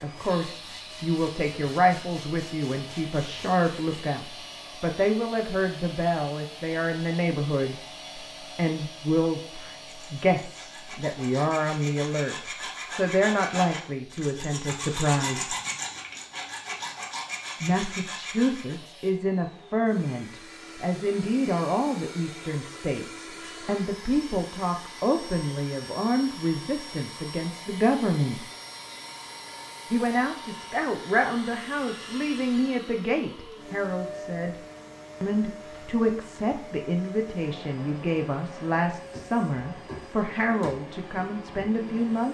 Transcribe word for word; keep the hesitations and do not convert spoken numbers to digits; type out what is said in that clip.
Of course, you will take your rifles with you and keep a sharp lookout, but they will have heard the bell if they are in the neighborhood and will guess that we are on the alert, so they're not likely to attempt a surprise. Massachusetts is in a ferment, as indeed are all the eastern states, and the people talk openly of armed resistance against the government. "He went out to scout round the house, leaving me at the gate," Harold said, "and to accept the invitation you gave us last summer for Harold to come and spend a few months